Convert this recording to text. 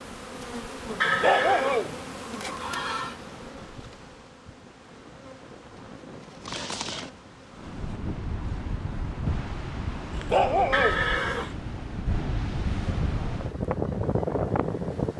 (no speech)